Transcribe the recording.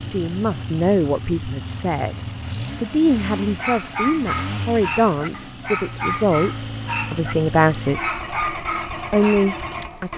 The Dean must know what people had said. The Dean had himself seen that horrid dance, with its results, everything about it. Only